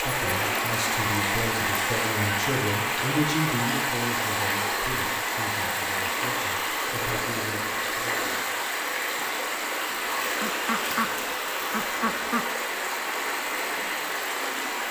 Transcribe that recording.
Okay, as to the appraisal of federal children, in which indeed the boys were very pleased,